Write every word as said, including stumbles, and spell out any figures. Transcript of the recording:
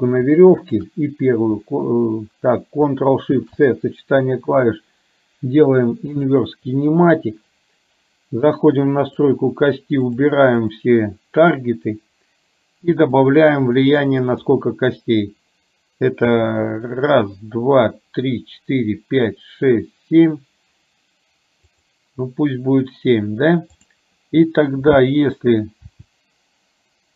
на веревке и первую. Так, контрол-шифт-C, сочетание клавиш. Делаем инверс кинематик. Заходим в настройку кости, убираем все таргеты и добавляем влияние на сколько костей. Это раз, два, три, четыре, пять, шесть, семь. Ну пусть будет семь, да? И тогда, если